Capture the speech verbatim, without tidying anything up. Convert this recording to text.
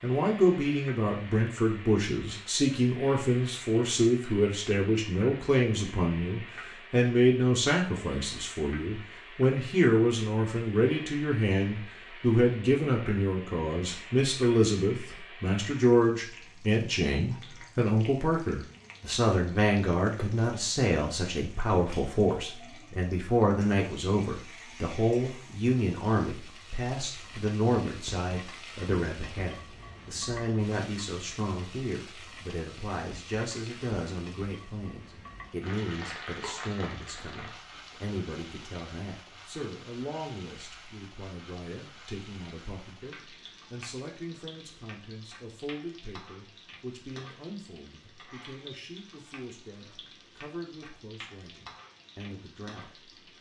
And why go beating about Brentford bushes, seeking orphans, forsooth, who had established no claims upon you, and made no sacrifices for you, when here was an orphan ready to your hand, who had given up in your cause Miss Elizabeth, Master George, Aunt Jane, and Uncle Parker? The Southern vanguard could not assail such a powerful force, and before the night was over, the whole Union army passed to the northern side of the Rappahannock. The sign may not be so strong here, but it applies just as it does on the Great Plains. It means that a storm is coming. Anybody could tell that. Sir, a long list, replied Riot, taking out a pocketbook, and selecting from its contents a folded paper, which being unfolded, became a sheet of foolscap covered with close writing. And with the drought,